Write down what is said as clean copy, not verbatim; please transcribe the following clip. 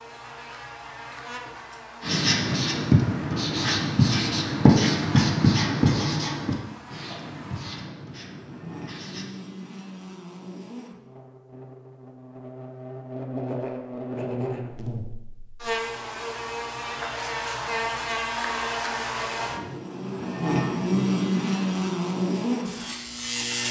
(no speech)